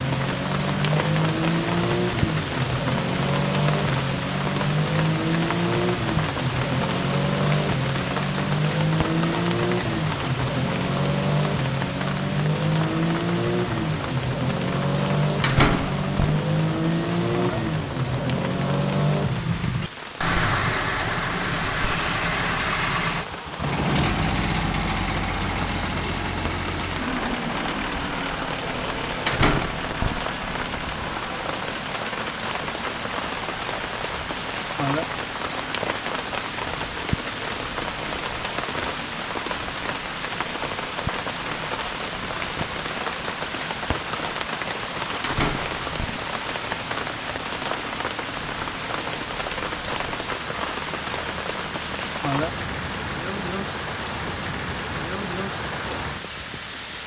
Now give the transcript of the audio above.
Belum